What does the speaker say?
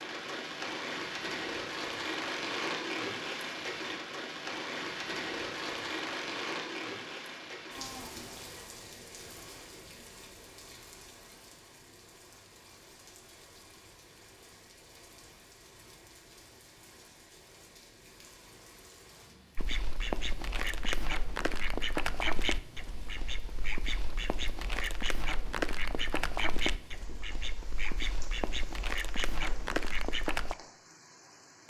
(no speech)